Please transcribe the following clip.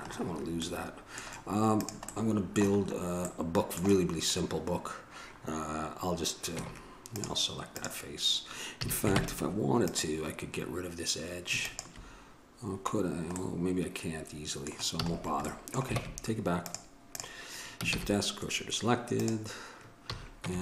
I don't want to lose that. I'm going to build a book, really simple book. I'll just I'll select that face. In fact, if I wanted to, I could get rid of this edge. Oh, could I? Well, maybe I can't easily, so I won't bother. Okay, take it back. Shift S, cursor to selected.